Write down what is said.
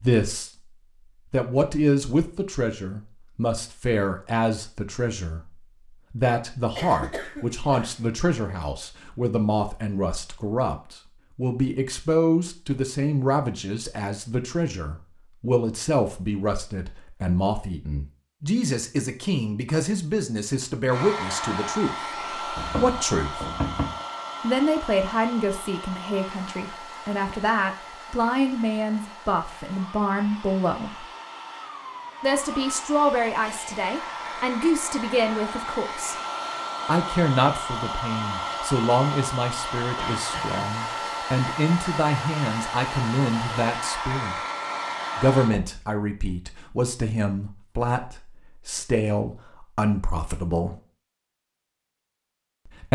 this, that what is with the treasure must fare as the treasure, that the heart, which haunts the treasure house where the moth and rust corrupt, will be exposed to the same ravages as the treasure, will itself be rusted and moth-eaten. Jesus is a king because his business is to bear witness to the truth. What truth? Then they played hide-and-go-seek in the hay country, and after that, blind man's buff in the barn below. There's to be strawberry ice today, and goose to begin with, of course. I care not for the pain, so long as my spirit is strong, and into thy hands I commend that spirit. Government, I repeat, was to him flat, stale, unprofitable.